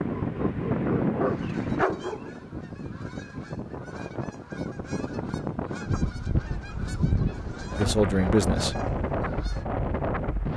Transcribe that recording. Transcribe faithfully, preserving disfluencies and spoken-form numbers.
The soldering business.